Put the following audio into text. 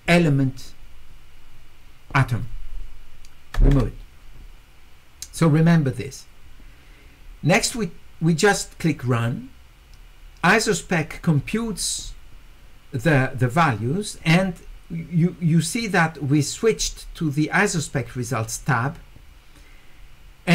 element atom. Remove it. So remember this. Next we just click run. IsoSpec computes the values, and you see that we switched to the IsoSpec results tab,